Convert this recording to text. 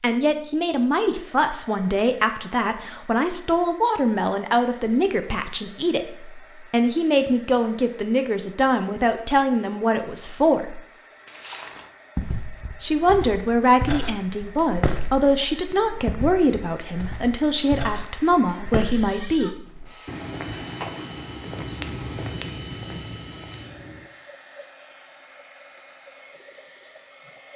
And yet he made a mighty fuss one day after that when I stole a watermelon out of the nigger patch and ate it. And he made me go and give the niggers a dime without telling them what it was for. She wondered where Raggedy Andy was, although she did not get worried about him until she had asked Mama where he might be.